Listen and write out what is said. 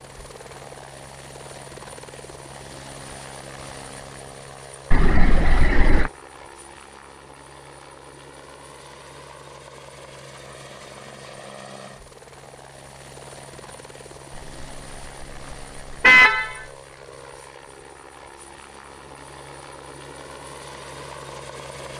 (no speech)